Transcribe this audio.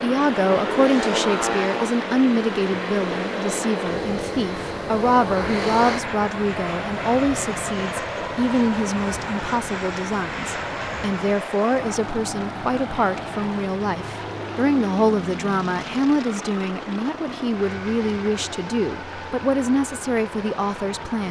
Iago, according to Shakespeare, is an unmitigated villain, deceiver, and thief, a robber who robs Rodrigo and always succeeds even in his most impossible designs, and therefore is a person quite apart from real life. During the whole of the drama, Hamlet is doing not what he would really wish to do, but what is necessary for the author's plan